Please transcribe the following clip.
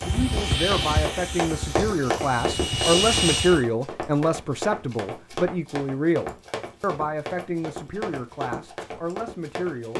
Evils thereby affecting the superior class are less material and less perceptible, but equally real. Thereby affecting the superior class are less material